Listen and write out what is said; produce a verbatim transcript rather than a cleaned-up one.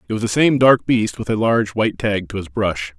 It was the same dark beast with a large white tag to his brush.